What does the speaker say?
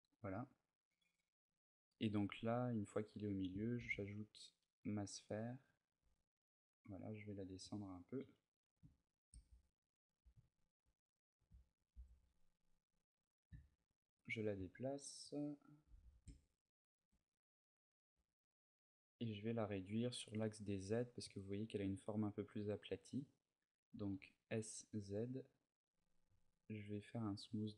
Voilà. Et donc là, une fois qu'il est au milieu, j'ajoute ma sphère. Voilà, je vais la descendre un peu. Je la déplace. Et je vais la réduire sur l'axe des Z parce que vous voyez qu'elle a une forme un peu plus aplatie. Donc SZ, je vais faire un smooth